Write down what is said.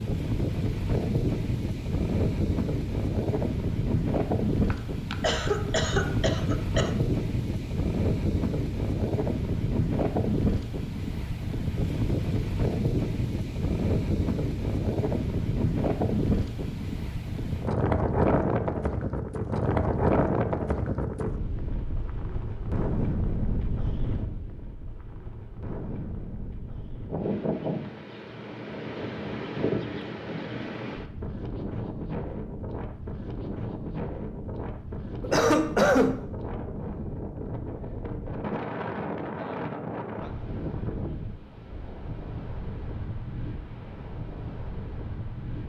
(no speech)